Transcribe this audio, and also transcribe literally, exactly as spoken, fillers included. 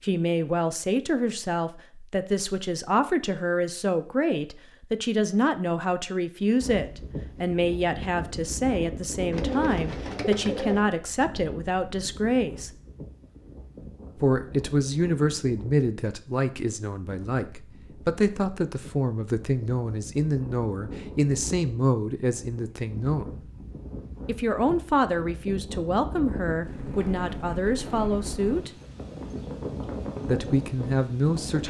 She may well say to herself that this which is offered to her is so great that she does not know how to refuse it, and may yet have to say at the same time that she cannot accept it without disgrace. For it was universally admitted that like is known by like, but they thought that the form of the thing known is in the knower in the same mode as in the thing known. If your own father refused to welcome her, would not others follow suit? That we can have no certain